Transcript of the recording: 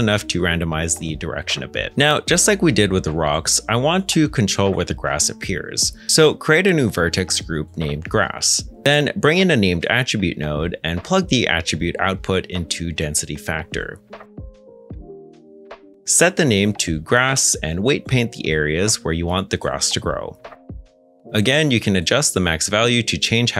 enough to randomize the direction a bit. Now, just like we did with the rocks, I want to control where the grass appears. So create a new vertex group named grass. Then bring in a named attribute node and plug the attribute output into density factor. Set the name to grass and weight paint the areas where you want the grass to grow. Again, you can adjust the max value to change